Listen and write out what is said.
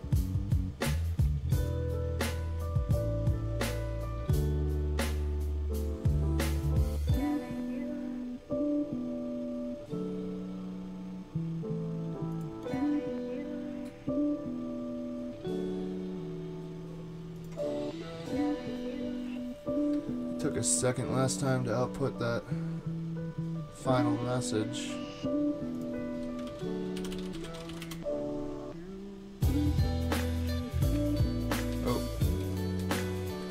Took a second last time to output that final message.